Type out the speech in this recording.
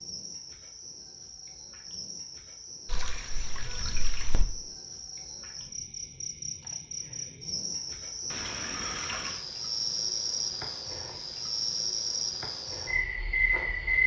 (no speech)